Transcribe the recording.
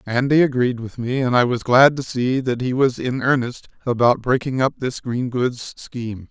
Andy agreed with me, and I was glad to see that he was in earnest about breaking up this green goods scheme.